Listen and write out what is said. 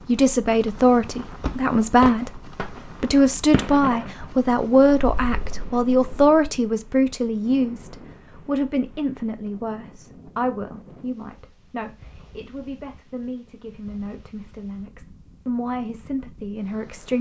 You disobeyed authority. That was bad. But to have stood by without word or act while the authority was brutally used would have been infinitely worse. I will. You might. No, it would be better than me to give him a note to Mr. Lennox and wire his sympathy in her extreme